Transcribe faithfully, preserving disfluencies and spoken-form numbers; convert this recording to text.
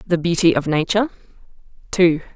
the beauty of nature. Two,